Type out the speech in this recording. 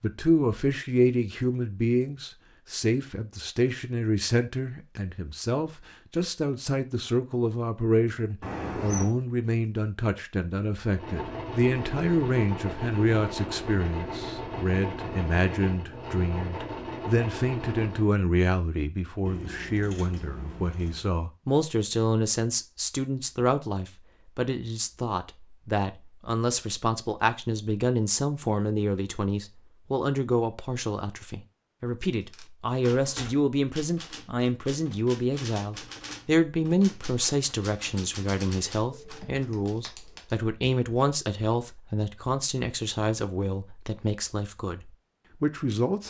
The two officiating human beings, safe at the stationary center, and himself, just outside the circle of operation, alone remained untouched and unaffected. The entire range of Henriotte's experience, read, imagined, dreamed, then fainted into unreality before the sheer wonder of what he saw. Most are still, in a sense, students throughout life, but it is thought that, unless responsible action is begun in some form in the early 20s, will undergo a partial atrophy. I repeated, I arrested, you will be imprisoned. I imprisoned, you will be exiled. There would be many precise directions regarding his health and rules that would aim at once at health and that constant exercise of will that makes life good. Which results